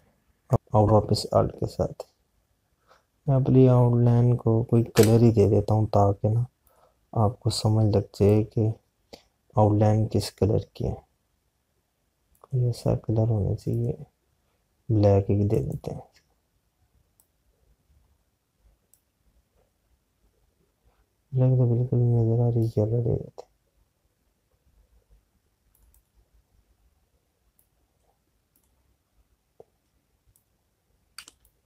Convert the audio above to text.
और वापस आल्ट के साथ मैं अपनी आउटलाइन को कोई कलर ही दे देता हूँ ताकि ना आपको समझ लग जाए कि आउटलाइन किस कलर की है। कोई ऐसा कलर होना चाहिए, ब्लैक ही दे देते हैं। ब्लैक तो बिल्कुल नजर आ रही, येलो दे देते हैं।